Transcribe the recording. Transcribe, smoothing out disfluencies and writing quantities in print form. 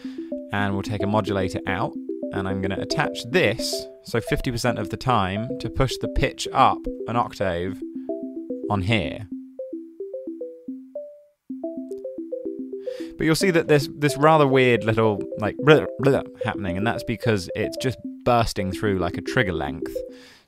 and we'll take a modulator out, and I'm going to attach this, so 50% of the time, to push the pitch up an octave on here. But you'll see that there's this rather weird little, like, blah, blah, happening, and that's because it's just bursting through like a trigger length.